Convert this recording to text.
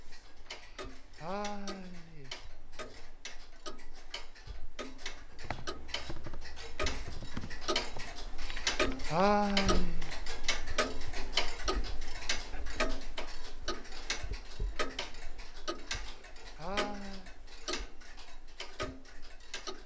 Ay. Ay. Ay.